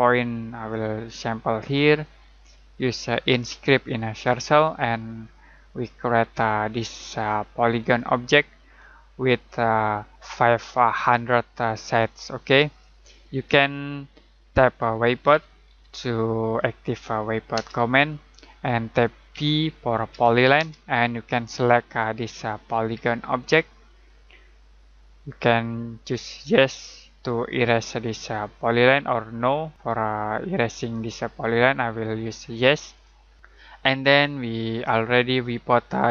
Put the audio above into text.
point I will sample here. Use in script in a share cell, and we create this polygon object with 500 sets. Okay, you can tap wayport to active wayport command, and tap P for polyline, and you can select this polygon object. You can choose yes to erase this polyline, or no for erasing this polyline. I will use yes. And then we already report